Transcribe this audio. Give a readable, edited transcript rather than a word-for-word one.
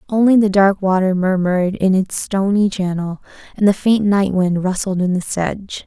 Only the dark water murmured in its stony channel, and the faint night wind rustled in the sedge.